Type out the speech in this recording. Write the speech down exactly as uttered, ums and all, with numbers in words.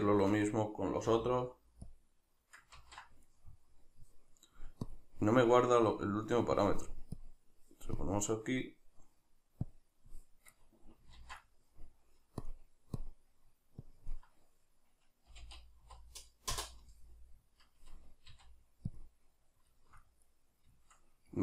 lo mismo con los otros. No me guarda lo, el último parámetro. Lo ponemos aquí.